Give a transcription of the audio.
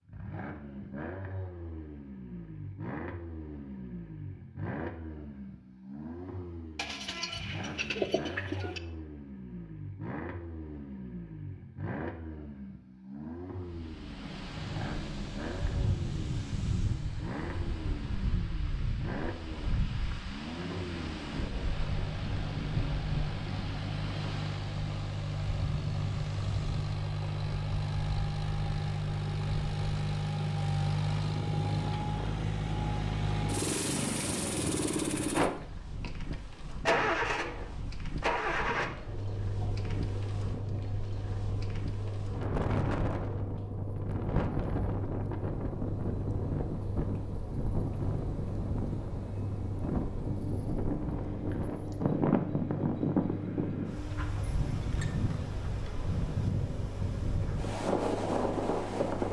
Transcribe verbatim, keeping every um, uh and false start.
(no speech)